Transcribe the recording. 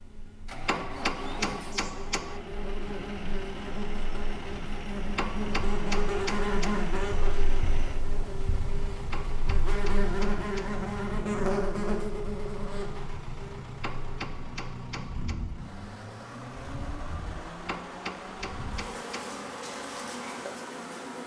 (no speech)